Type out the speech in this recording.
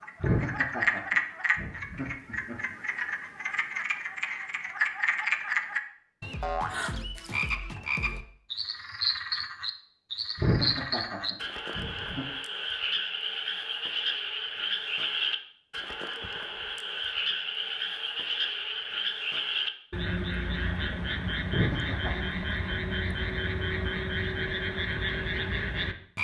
(no speech)